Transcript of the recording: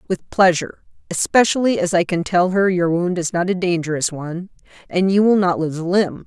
With pleasure, especially as I can tell her your wound is not a dangerous one, and you will not lose a limb.